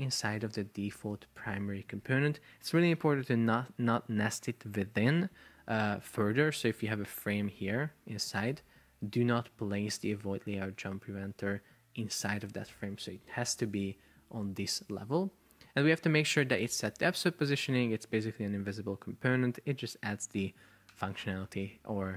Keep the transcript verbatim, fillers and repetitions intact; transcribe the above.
inside of the default primary component. It's really important to not, not nest it within uh, further. So if you have a frame here inside, do not place the avoid layout jump preventer inside of that frame. So it has to be on this level. And we have to make sure that it's set to episode positioning. It's basically an invisible component. It just adds the functionality or